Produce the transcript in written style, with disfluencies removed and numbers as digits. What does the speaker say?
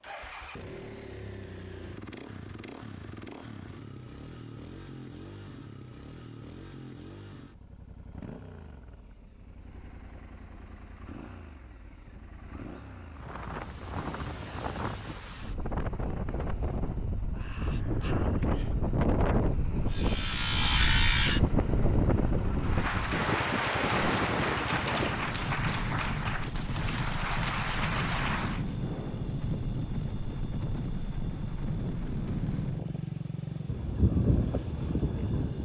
(no speech)